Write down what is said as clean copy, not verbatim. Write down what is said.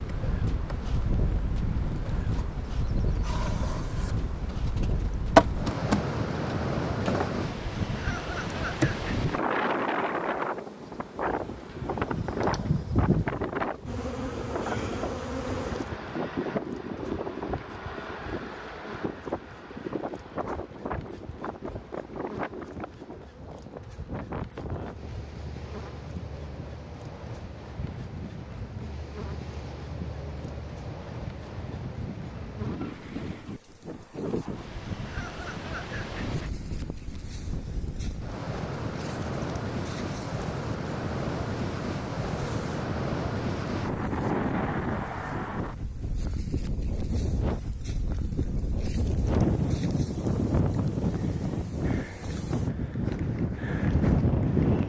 (no speech)